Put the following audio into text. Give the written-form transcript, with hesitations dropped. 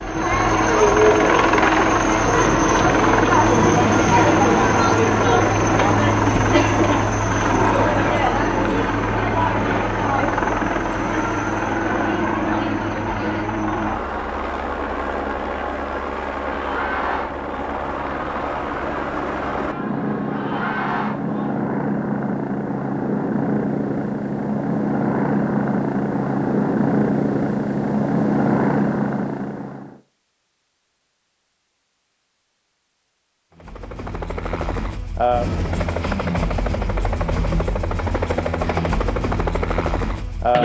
(no speech)